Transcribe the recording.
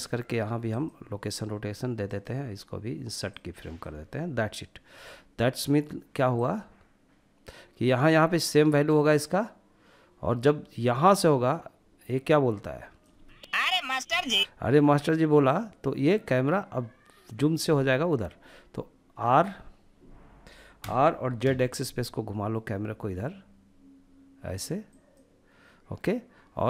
करके यहाँ भी हम लोकेशन रोटेशन दे देते हैं, इसको भी इंसर्ट की फ्रेम कर देते हैं। That's it. दैट्स मीन क्या हुआ कि यहाँ पे सेम वैल्यू होगा इसका, और जब यहाँ से होगा ये क्या बोलता है, अरे मास्टर जी बोला, तो ये कैमरा अब जूम से हो जाएगा उधर। तो आर और जेड एक्सिस पे इसको घुमा लो कैमरा को इधर ऐसे, ओके। और